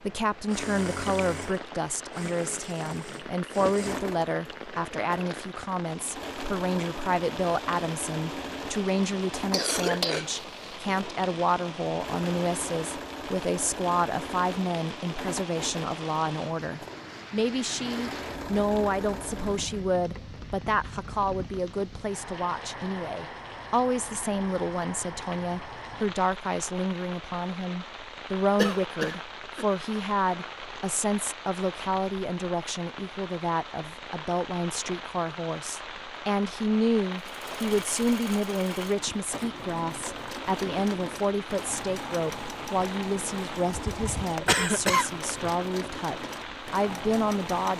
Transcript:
The captain turned the color of brick dust under his tan and forwarded the letter, after adding a few comments, for Ranger Private Bill Adamson to Ranger Lieutenant Sandridge, camped at a waterhole on the Nueces with a squad of 5 men in preservation of law and order. Maybe no, I don't suppose she would, but that jacal would be a good place to watch anyway. Always the same little one, said Tonya, her dark eyes lingering upon him. The roan whickered, for he had a sense of locality and direction equal to that of a Beltline streetcar horse, and he knew he would soon be nibbling the rich mesquite grass at the end of a 40-foot stake rope while Ulysses rested his head in Circe's straw-roofed hut. I've been on the dodge